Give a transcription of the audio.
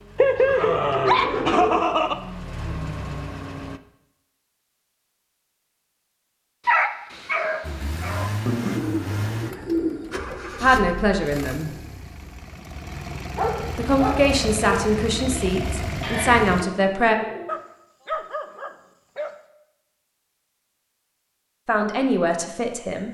I had no pleasure in them. The congregation sat in cushioned seats and sang out of their prayer. Found anywhere to fit him.